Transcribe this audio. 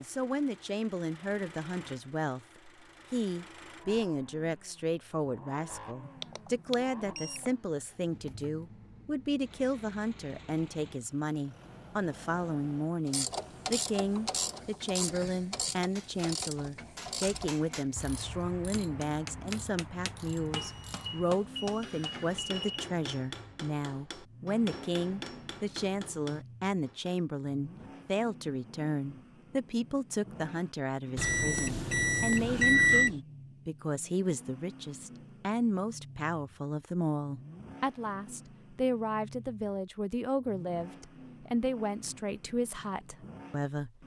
So when the Chamberlain heard of the hunter's wealth, he, being a direct, straightforward rascal, declared that the simplest thing to do would be to kill the hunter and take his money. On the following morning, the king, the chamberlain, and the chancellor, taking with them some strong linen bags and some pack mules, rode forth in quest of the treasure. Now, when the king, the chancellor, and the chamberlain failed to return, the people took the hunter out of his prison and made him king, because he was the richest and most powerful of them all. At last, they arrived at the village where the ogre lived, and they went straight to his hut. However,